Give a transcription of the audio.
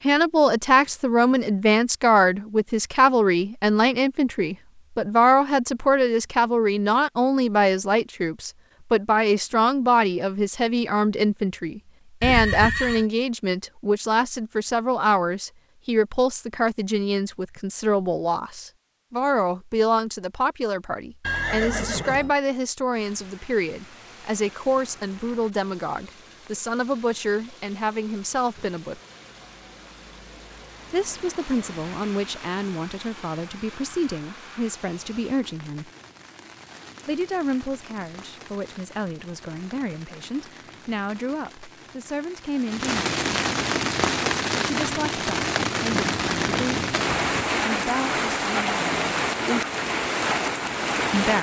Hannibal attacked the Roman advance guard with his cavalry and light infantry, but Varro had supported his cavalry not only by his light troops, but by a strong body of his heavy armed infantry, and after an engagement which lasted for several hours, he repulsed the Carthaginians with considerable loss. Varro belonged to the popular party, and is described by the historians of the period as a coarse and brutal demagogue, the son of a butcher and having himself been a butcher. This was the principle on which Anne wanted her father to be proceeding, his friends to be urging him. Lady Dalrymple's carriage, for which Miss Elliot was growing very impatient, now drew up. The servant came in to announce her. She disliked that, and didn't find the gate, and that was the end.